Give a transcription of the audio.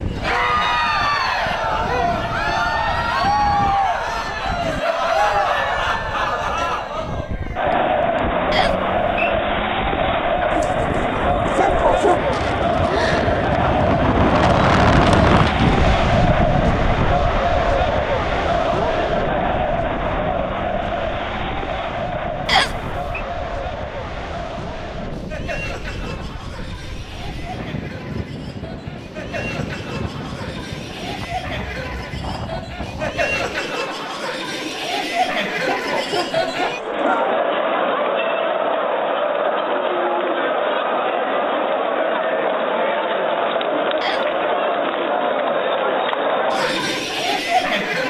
(no speech)